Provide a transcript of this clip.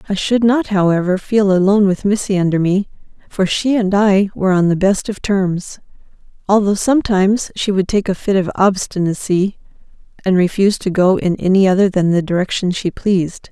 I should not, however, feel alone with Missy under me, for she and I were on the best of terms, although sometimes she would take a fit of obstinacy and refuse to go in any other than the direction she pleased.